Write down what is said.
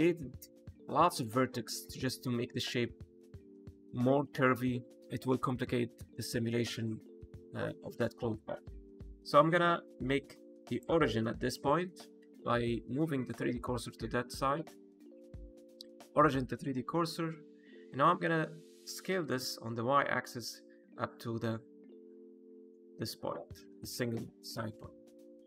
lots of vertex just to make the shape more curvy. It will complicate the simulation of that cloth part. So I'm gonna make the origin at this point by moving the 3D cursor to that side. Origin to 3D cursor. And now I'm gonna scale this on the y-axis up to this point, the single side point.